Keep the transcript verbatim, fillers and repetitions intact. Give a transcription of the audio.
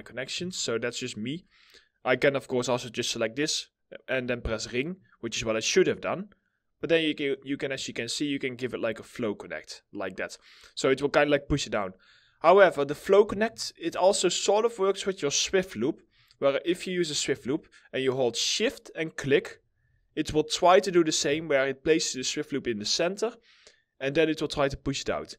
connections. So that's just me. I can of course also just select this and then press ring, which is what I should have done. But then you can, you can, as you can see, you can give it like a flow connect, like that. So it will kind of like push it down. However, the flow connect, it also sort of works with your Swift loop, where if you use a Swift loop and you hold shift and click, it will try to do the same, where it places the Swift loop in the center, and then it will try to push it out.